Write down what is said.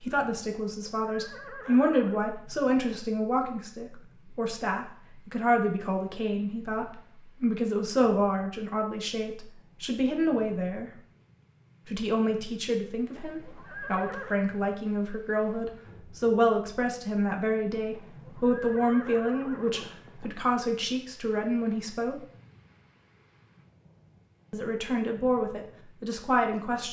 He thought the stick was his father's and wondered why so interesting a walking stick, or staff, it could hardly be called a cane, he thought, because it was so large and oddly shaped, should be hidden away there. Should he only teach her to think of him, not with the frank liking of her girlhood, so well expressed to him that very day, but with the warm feeling which could cause her cheeks to redden when he spoke? As it returned, it bore with it the disquieting question